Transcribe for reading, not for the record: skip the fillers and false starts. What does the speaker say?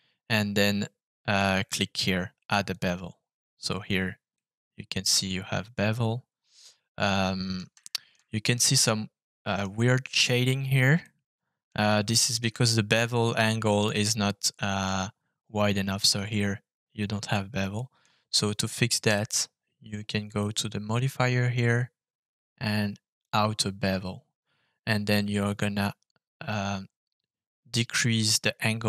and then click here, add a bevel. So here you can see you have bevel. You can see some weird shading here. This is because the bevel angle is not wide enough. So here you don't have bevel. So to fix that, you can go to the modifier here and auto bevel. And then you're gonna decrease the angle